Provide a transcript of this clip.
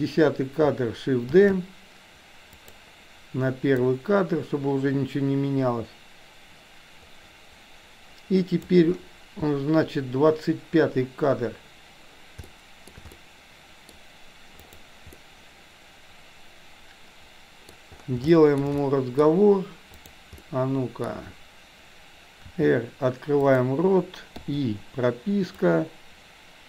10-й кадр Shift-D на первый кадр, чтобы уже ничего не менялось. И теперь, значит, 25-й кадр. Делаем ему разговор. А ну-ка. R, открываем рот. И прописка.